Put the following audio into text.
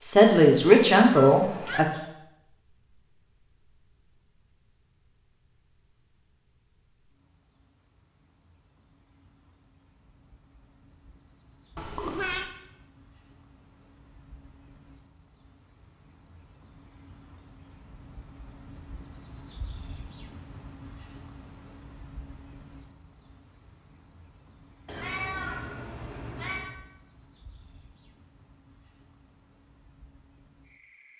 Sedley's rich uncle,